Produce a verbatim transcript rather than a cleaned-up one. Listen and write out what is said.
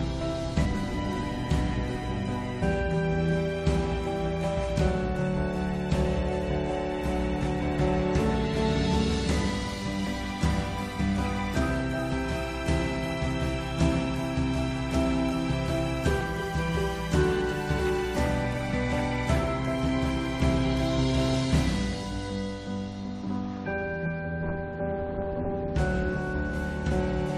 (no speech)